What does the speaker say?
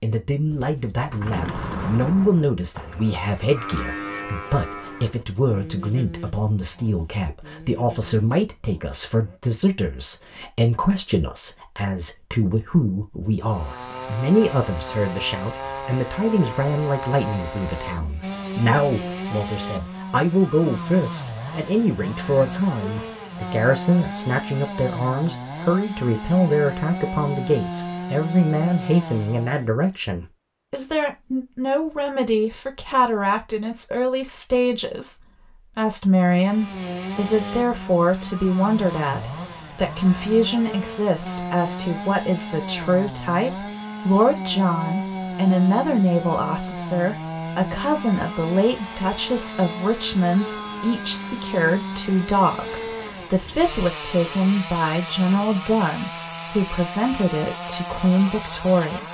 In the dim light of that lamp, none will notice that we have headgear, but if it were to glint upon the steel cap, the officer might take us for deserters and question us as to who we are. Many others heard the shout, and the tidings ran like lightning through the town. Now, Walter said, I will go first, at any rate for a time. The garrison, snatching up their arms, hurried to repel their attack upon the gates, every man hastening in that direction. Is there no remedy for cataract in its early stages? Asked Marion. Is it therefore to be wondered at that confusion exists as to what is the true type? Lord John and another naval officer, a cousin of the late Duchess of Richmond's, each secured 2 dogs. The 5th was taken by General Dunn, who presented it to Queen Victoria.